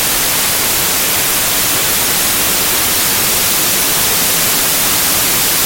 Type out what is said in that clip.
(no speech)